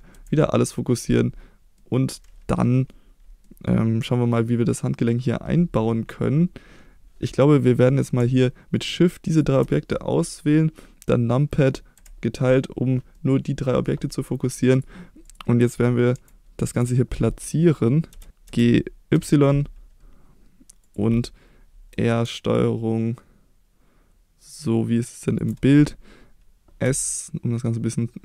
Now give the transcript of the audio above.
wieder alles fokussieren und dann schauen wir mal, wie wir das Handgelenk hier einbauen können. Ich glaube, wir werden jetzt mal hier mit Shift diese 3 Objekte auswählen, dann Numpad geteilt, um nur die 3 Objekte zu fokussieren. Und jetzt werden wir das Ganze hier platzieren. GY und R-Steuerung, so wie es ist denn im Bild. S, um das Ganze ein bisschen